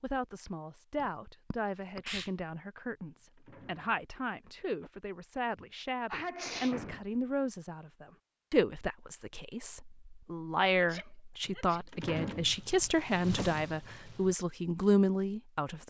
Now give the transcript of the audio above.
Without the smallest doubt Diva had taken down her curtains, and high time too, for they were sadly shabby, and was cutting the roses out of them, too, if that was the case. Liar, she thought again as she kissed her hand to Diva, who was looking gloomily out of the